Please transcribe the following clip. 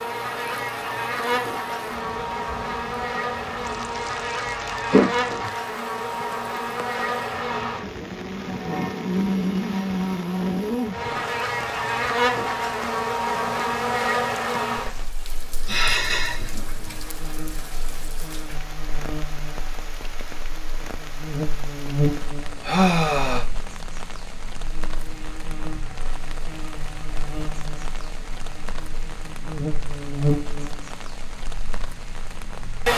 (no speech)